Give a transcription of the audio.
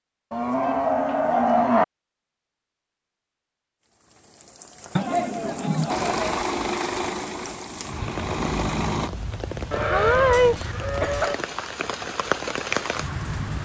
Hi.